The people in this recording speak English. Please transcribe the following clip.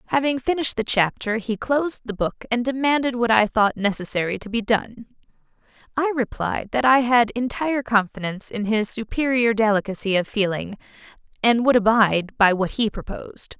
Having finished the chapter, he closed the book and demanded what I thought necessary to be done. I replied that I had entire confidence in his superior delicacy of feeling, and would abide by what he proposed.